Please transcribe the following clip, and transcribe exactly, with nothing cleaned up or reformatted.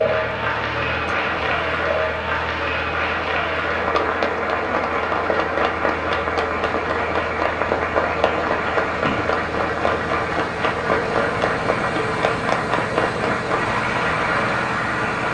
(no speech)